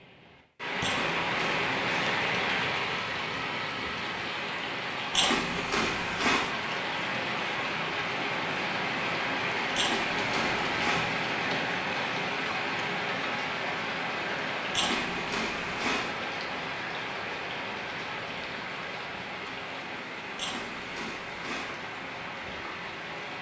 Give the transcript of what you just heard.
(no speech)